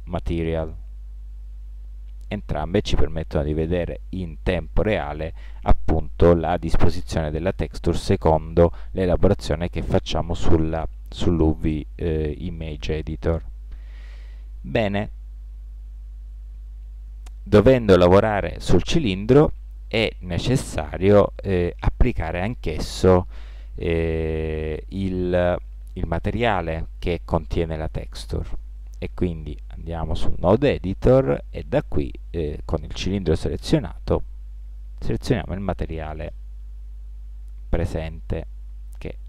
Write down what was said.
Material. Entrambe ci permettono di vedere in tempo reale appunto la disposizione della texture secondo l'elaborazione che facciamo sull'UV Image Editor. Bene, dovendo lavorare sul cilindro è necessario applicare anch'esso il materiale che contiene la texture, e quindi andiamo sul Node Editor e da qui con il cilindro selezionato selezioniamo il materiale presente, che